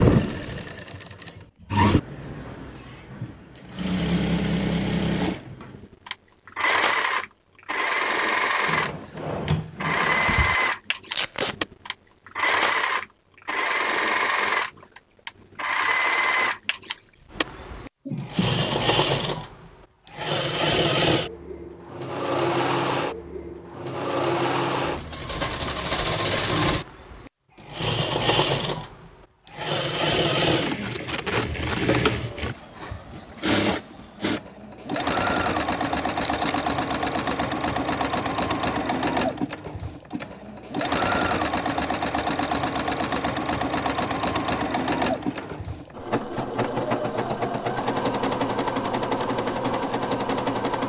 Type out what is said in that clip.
(no speech)